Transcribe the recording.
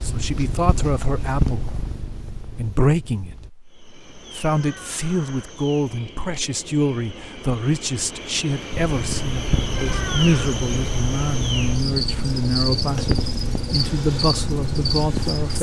So she bethought her of her apple, and breaking it, found it filled with gold and precious jewelry, the richest she had ever seen. This miserable little man emerged from the narrow passage into the bustle of the broad thoroughfare.